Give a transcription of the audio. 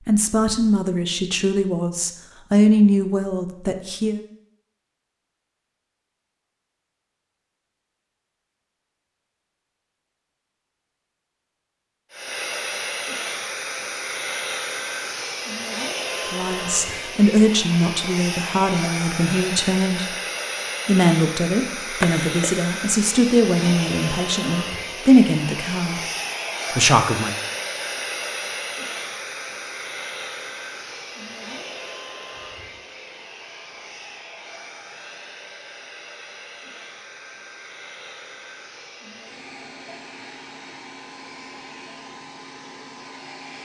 And Spartan mother as she truly was, I only knew well that here and urged him not to be over-hard on the lad when he returned. The man looked at it, then at the visitor, as he stood there waiting rather impatiently, then again at the car. The shock of my...